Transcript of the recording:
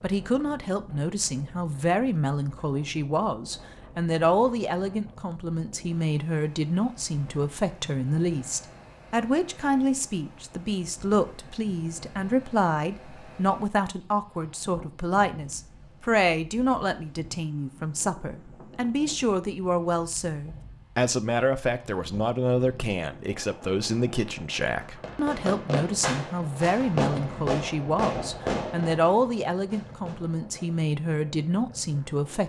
but he could not help noticing how very melancholy she was, and that all the elegant compliments he made her did not seem to affect her in the least. At which kindly speech the beast looked pleased, and replied, not without an awkward sort of politeness, "Pray do not let me detain you from supper, and be sure that you are well served." As a matter of fact, there was not another can, except those in the kitchen shack. I could not help noticing how very melancholy she was, and that all the elegant compliments he made her did not seem to affect